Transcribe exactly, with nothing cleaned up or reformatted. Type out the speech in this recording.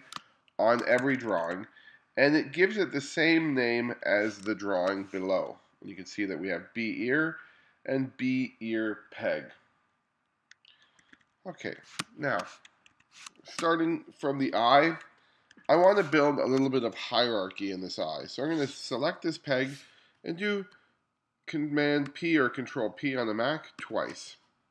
on every drawing, and it gives it the same name as the drawing below. And you can see that we have B ear and B ear peg. Okay, now starting from the eye, I want to build a little bit of hierarchy in this eye. So I'm going to select this peg and do Command P or Control P on the Mac twice.